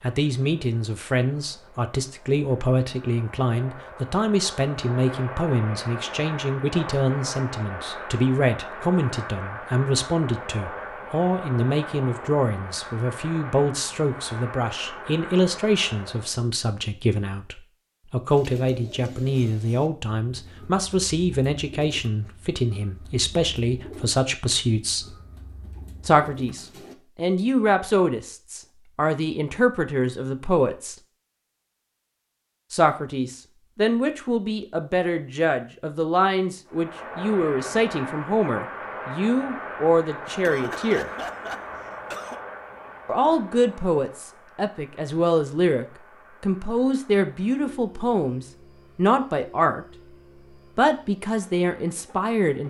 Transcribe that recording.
At these meetings of friends, artistically or poetically inclined, the time is spent in making poems and exchanging witty turn sentiments, to be read, commented on, and responded to, or in the making of drawings with a few bold strokes of the brush in illustrations of some subject given out. A cultivated Japanese of the old times must receive an education fitting him, especially for such pursuits. Socrates, and you rhapsodists are the interpreters of the poets. Socrates, then which will be a better judge of the lines which you were reciting from Homer, you or the charioteer? For all good poets, epic as well as lyric, compose their beautiful poems not by art, but because they are inspired and